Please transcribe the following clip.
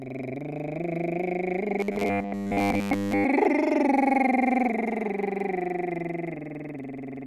(no speech)